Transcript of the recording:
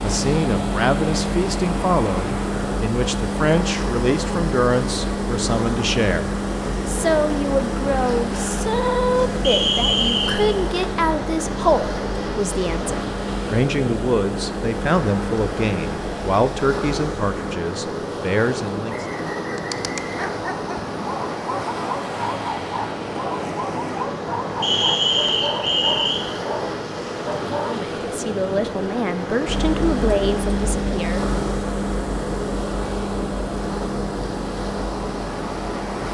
A scene of ravenous feasting followed, in which the French, released from durance, were summoned to share. So you would grow so big that you couldn't get out of this hole, was the answer. Ranging the woods, they found them full of game, wild turkeys and partridges, bears and lynxes. See the little man burst into a blaze and disappear.